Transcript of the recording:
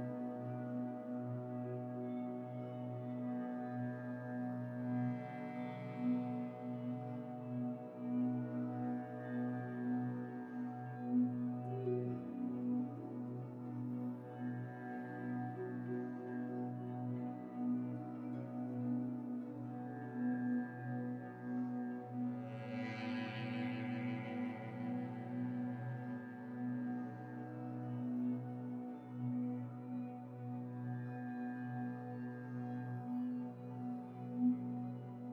(no speech)